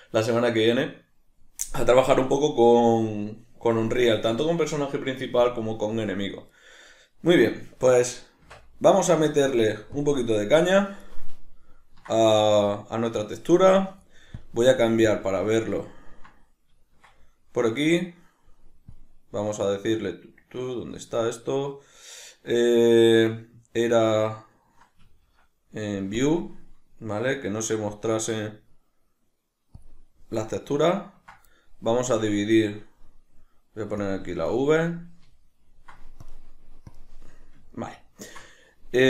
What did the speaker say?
la semana que viene a trabajar un poco con Unreal, tanto con personaje principal como con enemigo. Muy bien, pues vamos a meterle un poquito de caña a nuestra textura. Voy a cambiar para verlo por aquí. Vamos a decirle, ¿dónde está esto? Era en View, ¿vale? Que no se mostrase las texturas. Vamos a dividir, voy a poner aquí la V. Vale.